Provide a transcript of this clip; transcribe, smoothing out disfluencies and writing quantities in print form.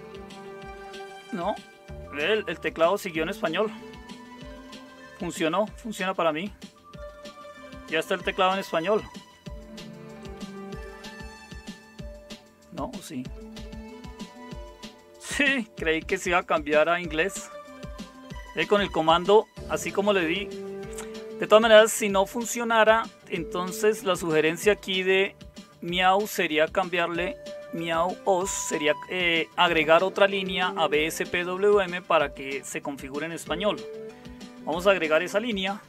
No, el teclado siguió en español. Funcionó, funciona para mí. Ya está el teclado en español. No, sí. Sí, creí que se iba a cambiar a inglés. Con el comando, así como le di. De todas maneras, si no funcionara, entonces la sugerencia aquí de Miau sería cambiarle Miau OS, sería agregar otra línea a BSPWM para que se configure en español. Vamos a agregar esa línea.